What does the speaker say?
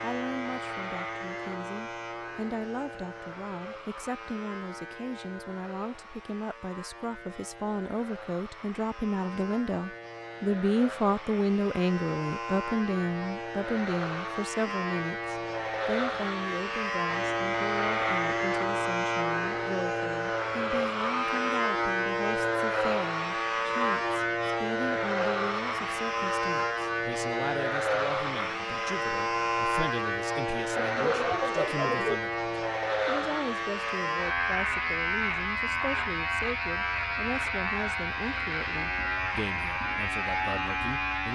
I learned much from Dr. Mackenzie, and I love Dr. Rob, excepting on those occasions when I long to pick him up by the scruff of his fallen overcoat and drop him out of the window. The bee fought the window angrily, up and down, for several minutes, then found the open glass and whirled out into the sunshine, joyfully, and behind come galloping the hosts of fairy, chance, speeding on the wheels of circumstance. Placing a ladder against the wall he made, but Jupiter, offended at his impious language, struck him with a thunderbolt. It is always best to avoid classical allusions, especially if sacred, unless one has them accurately. Game here, answered that god Loki.